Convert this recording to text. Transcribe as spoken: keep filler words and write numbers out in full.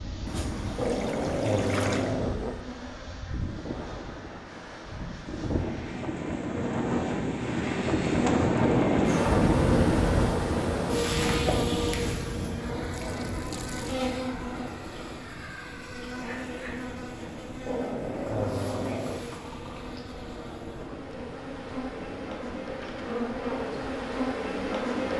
(no speech)